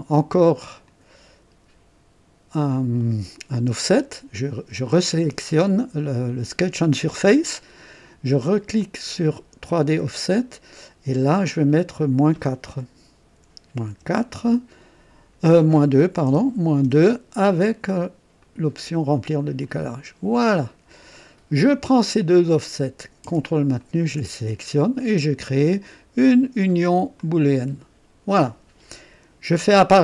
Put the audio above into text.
encore un offset, je resélectionne le sketch on surface, je reclique sur 3D offset, et là je vais mettre -4. -2, pardon, -2 avec l'option remplir le décalage. Voilà. Je prends ces deux offsets, CTRL maintenu, je les sélectionne et je crée une union booléenne. Voilà. Je fais apparaître